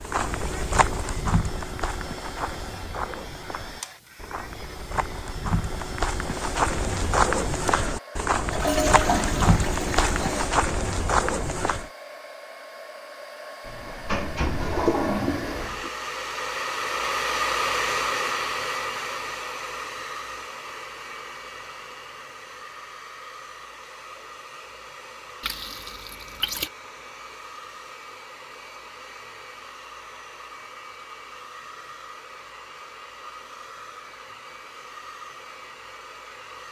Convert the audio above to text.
(no speech)